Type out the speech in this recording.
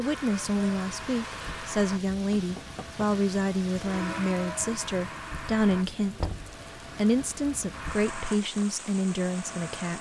witness only last week, says a young lady, while residing with her unmarried sister down in Kent. An instance of great patience and endurance in a cat.